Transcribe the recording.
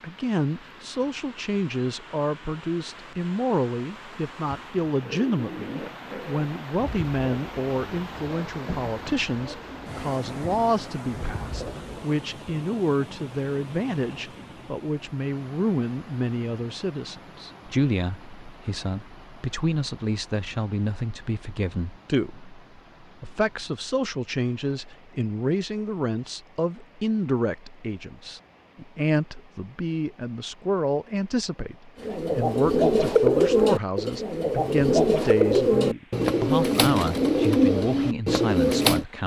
Again, social changes are produced immorally, if not illegitimately, when wealthy men or influential politicians cause laws to be passed which inure to their advantage, but which may ruin many other citizens. Julia, he said, between us at least there shall be nothing to be forgiven. 2. Effects of social changes in raising the rents of indirect agents. The ant, the bee, and the squirrel anticipate and work to fill their storehouses against the days of need. For half an hour she had been walking in silence by the